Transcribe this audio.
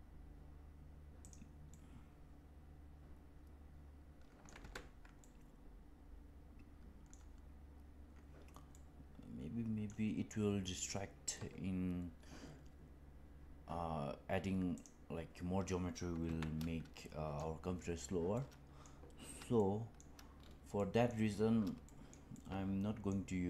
Maybe it will distract in adding like more geometry will make our computer slower. So for that reason I'm not going to